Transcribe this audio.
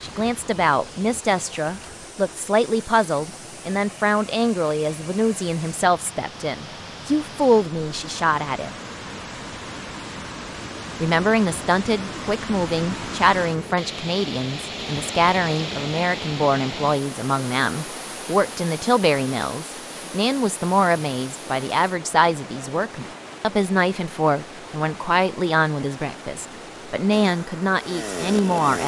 She glanced about. Miss Destra looked slightly puzzled, and then frowned angrily as Venusian himself stepped in. "You fooled me," she shot at him. Remembering the stunted, quick-moving, chattering French-Canadians and the scattering of American-born employees among them who worked in the Tilbury mills, Nan was the more amazed by the average size of these workmen. He up his knife and fork and went quietly on with his breakfast, but Nan could not eat any more.